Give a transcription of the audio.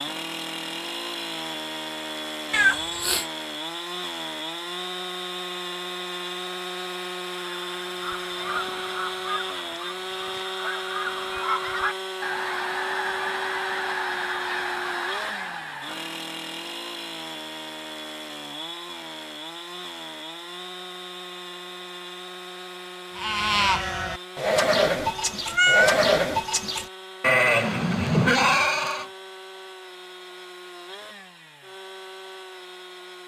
(no speech)